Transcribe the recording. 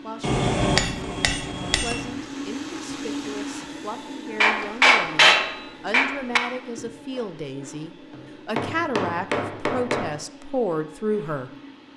while she was a pleasant, inconspicuous, fluffy-haired young woman, undramatic as a field daisy, a cataract of protest poured through her.